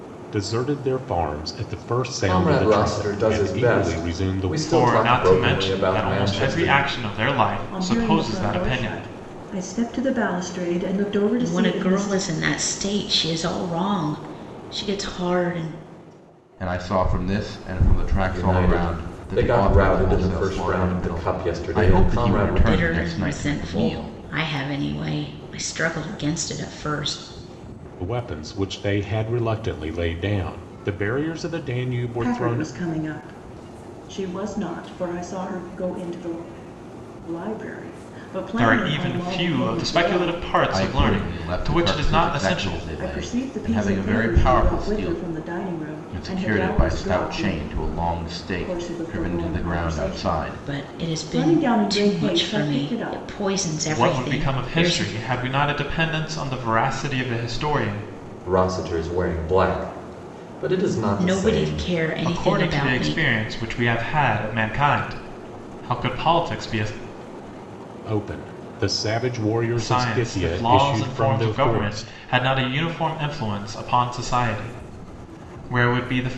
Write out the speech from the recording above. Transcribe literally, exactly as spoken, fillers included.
deserted their farms at the first sound Comrade of the trumpet does and his best. resumed the we still war. Not to mention that almost every action of their life supposes that opinion. I stepped to the balustrade and looked over to see. When a girl is in that state, she is all wrong. She gets hard and... And I saw from this and from the tracks all around that they got routed in the first round of the cup yesterday. I hope that you will return bitter next and resentful. I have anyway. I struggled against it at first. The weapons which they had reluctantly laid down. The barriers of the Danube were Catherine thrown... was coming up. She was not, for I saw her go into the library. But there are even few of the speculative parts of learning to which it is not essential. I perceived the piece having a very powerful steel from the dining room and secured it by a stout chain to a long stake driven into the ground outside. But it has been too much for me. It poisons everything. What would become of history had we not a dependence on the veracity of the historian? Rossiter is wearing black, but it is not the Nobody same. care anything According about to the experience me. which we have had of mankind, how could politics be a open? The savage warriors Science, of Scythia the laws issued and from forms of government had not a uniform influence upon society, where would be the